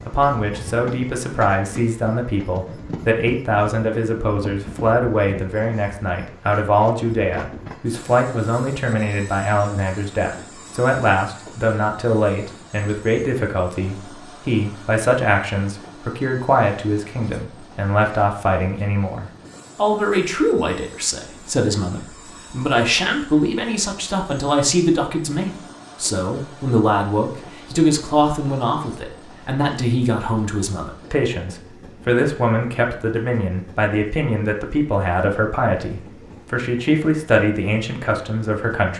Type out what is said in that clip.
Upon which so deep a surprise seized on the people, that 8,000 of his opposers fled away the very next night out of all Judea, whose flight was only terminated by Alexander's death. So at last, though not till late, and with great difficulty, he, by such actions, procured quiet to his kingdom, and left off fighting any more. All very true, I dare say, said his mother, but I shan't believe any such stuff until I see the ducats made. So, when the lad woke, he took his cloth and went off with it, and that day he got home to his mother. Patience, for this woman kept the dominion by the opinion that the people had of her piety, for she chiefly studied the ancient customs of her country.